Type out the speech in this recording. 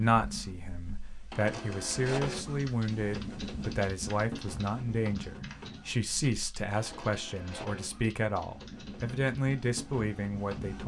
not see him, that he was seriously wounded, but that his life was not in danger. She ceased to ask questions or to speak at all, evidently disbelieving what they